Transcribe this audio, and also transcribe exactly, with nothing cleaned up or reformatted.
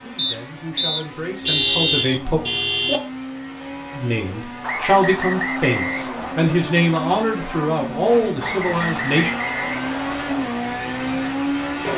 Then who shall embrace and cultivate Pope name shall become famous, and his name honored throughout all the civilized nations.